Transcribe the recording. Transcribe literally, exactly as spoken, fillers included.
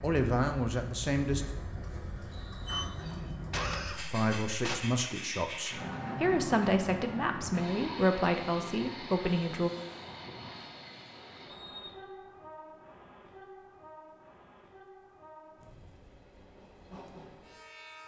Oliver was at the same distance. Five or six musket shots. Here are some dissected maps, Mary, replied Elsie, opening a drawer.